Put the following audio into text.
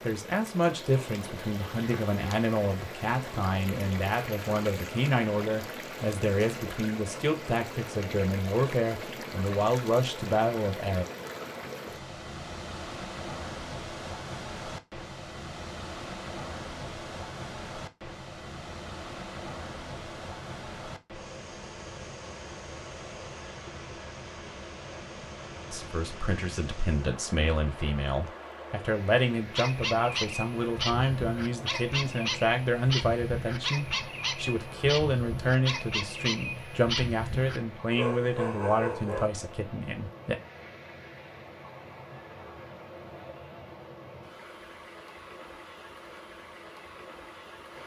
There's as much difference between the hunting of an animal of the cat kind and that of one of the canine order as there is between the skilled tactics of German warfare and the wild rush to battle of Arab. First Printers Independence, male and female. After letting it jump about for some little time to amuse the kittens and attract their undivided attention, she would kill and return it to the stream, jumping after it and playing with it in the water to entice a kitten in.